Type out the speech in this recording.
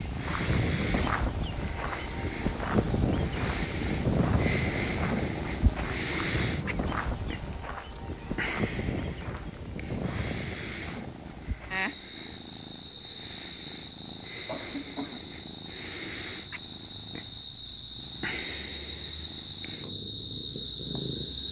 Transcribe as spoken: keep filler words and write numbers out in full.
Eh?